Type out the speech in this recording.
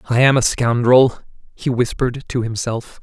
"I am a scoundrel," he whispered to himself.